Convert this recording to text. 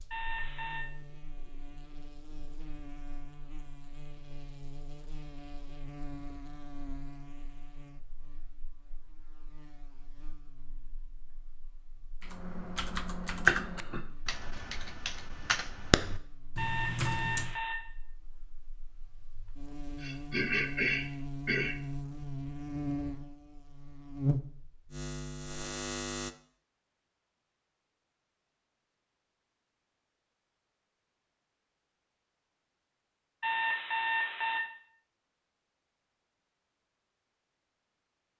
(no speech)